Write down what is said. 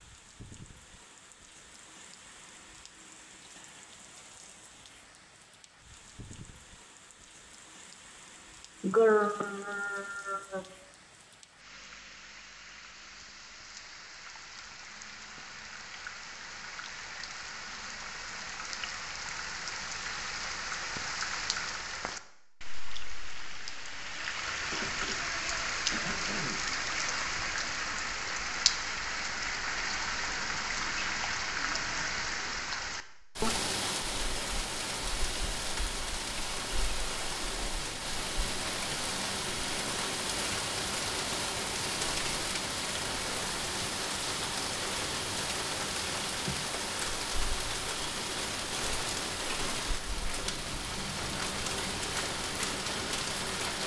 (no speech)